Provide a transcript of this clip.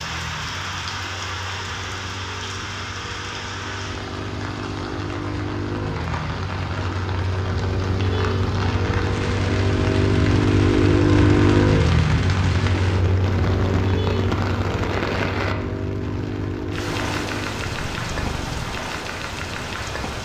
(no speech)